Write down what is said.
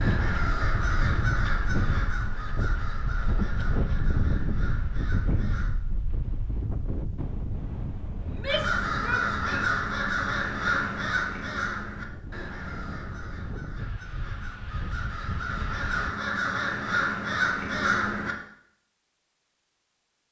(no speech)